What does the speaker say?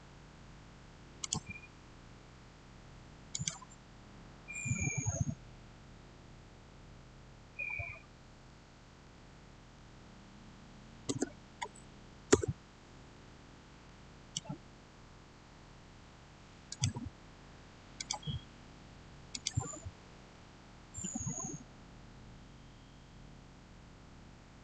(no speech)